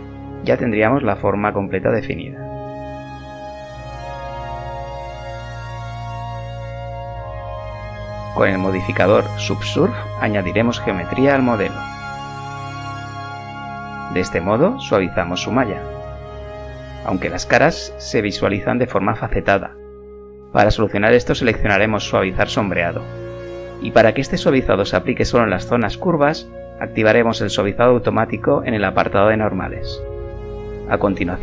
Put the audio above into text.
ya tendríamos la forma completa definida. Con el modificador Subsurf añadiremos geometría al modelo. De este modo suavizamos su malla, aunque las caras se visualizan de forma facetada. Para solucionar esto seleccionaremos Suavizar sombreado, y para que este suavizado se aplique solo en las zonas curvas, activaremos el suavizado automático en el apartado de normales. A continuación,